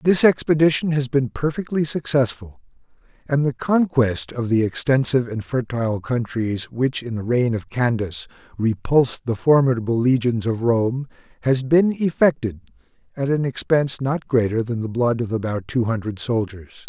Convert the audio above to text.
This expedition has been perfectly successful, and the conquest of the extensive and fertile countries which in the reign of Candace repulsed the formidable legions of Rome has been effected at an expense not greater than the blood of about 200 soldiers.